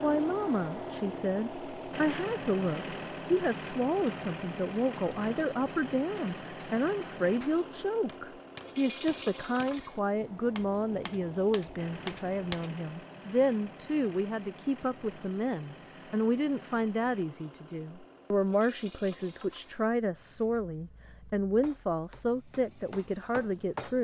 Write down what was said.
"Why, mamma," she said, "I had to look. He has swallowed something that won't go either up or down, and I'm afraid he'll choke." He is just the kind, quiet, good mon that he has always been since I have known him. Then, too, we had to keep up with the men, and we didn't find that easy to do. There were marshy places which tried us sorely, and windfall so thick that we could hardly get through.